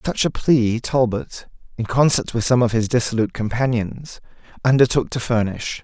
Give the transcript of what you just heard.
such a plea Talbot, in concert with some of his dissolute companions, undertook to furnish.